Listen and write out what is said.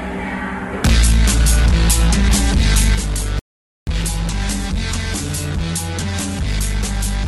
(no speech)